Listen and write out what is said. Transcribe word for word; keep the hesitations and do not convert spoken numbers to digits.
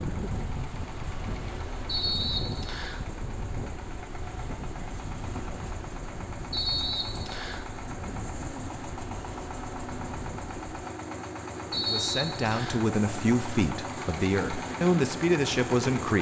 Was sent down to within a few feet of the Earth. Soon the speed of the ship was increased.